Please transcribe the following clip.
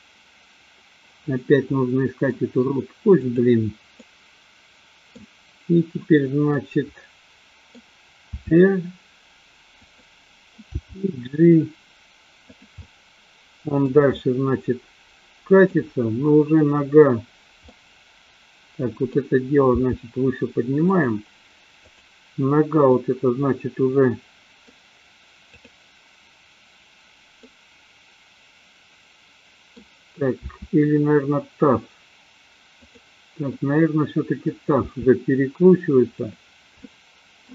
Опять нужно искать эту рудкость, блин. И теперь, значит, R и G. Он дальше, значит, катится, но уже нога. Так, вот это дело, значит, выше поднимаем. Нога вот это, значит, уже так, или, наверное, таз. Так, наверное, все-таки таз уже перекручивается.